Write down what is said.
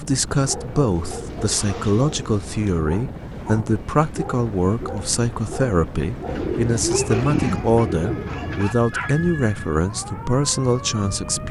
discussed both the psychological theory and the practical work of psychotherapy in a systematic order without any reference to personal chance experience.